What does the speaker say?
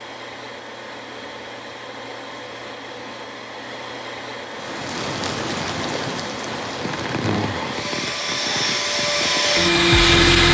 mm